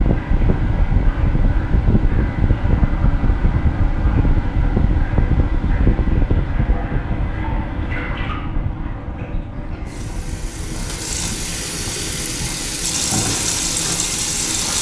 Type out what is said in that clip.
(no speech)